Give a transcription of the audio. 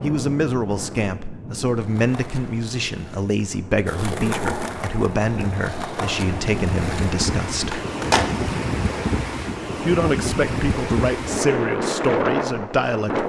He was a miserable scamp, a sort of mendicant musician, a lazy beggar who beat her, and who abandoned her as she had taken him in disgust. You don't expect people to write serious stories or dialect